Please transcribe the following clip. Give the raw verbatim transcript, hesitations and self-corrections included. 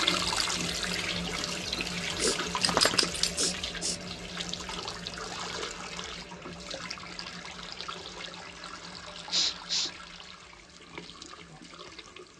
(no speech)